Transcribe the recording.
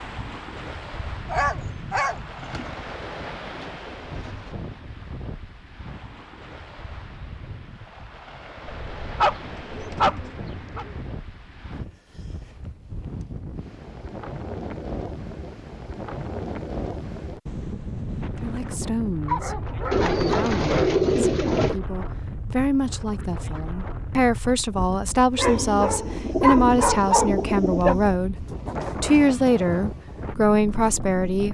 Stones. People very much like that fellow. The pair first of all established themselves in a modest house near Camberwell Road. 2 years later, growing prosperity